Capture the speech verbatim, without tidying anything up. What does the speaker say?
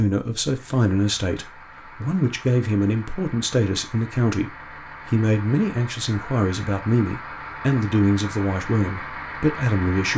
owner of so fine an estate, one which gave him an important status in the county. He made many anxious inquiries about Mimi and the doings of the White Worm, but Adam reassured